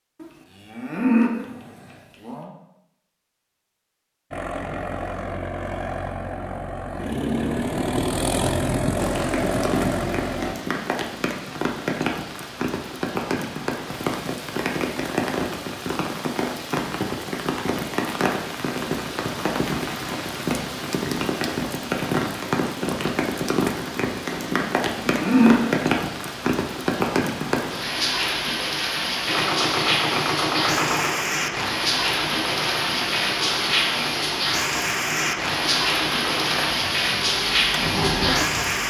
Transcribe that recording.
(no speech)